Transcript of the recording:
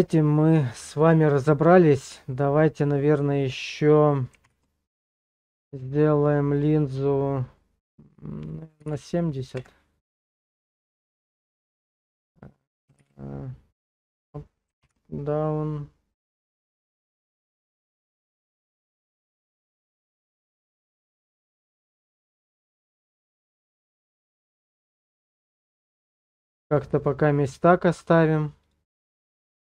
Этим мы с вами разобрались. Давайте, наверное, еще сделаем линзу на 70. Down. Как-то пока местак оставим.